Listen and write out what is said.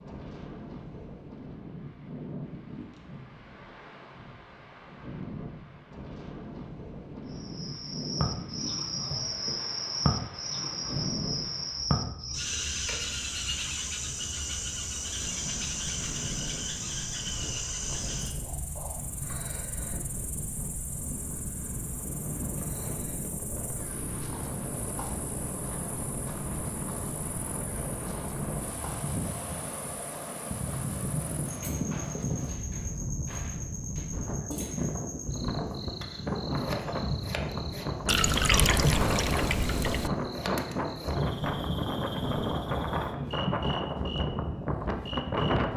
(no speech)